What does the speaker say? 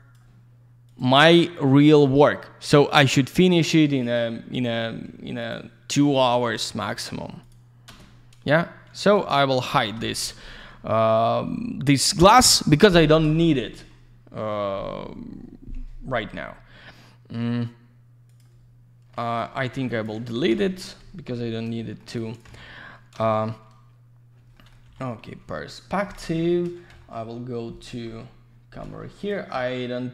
my real work. So I should finish it in a 2 hours maximum. Yeah. So I will hide this this glass because I don't need it right now. I think I will delete it because I don't need it too. Okay, perspective. I will go to camera here. I don't